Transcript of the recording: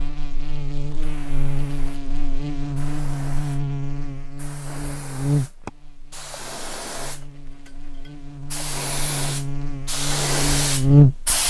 (no speech)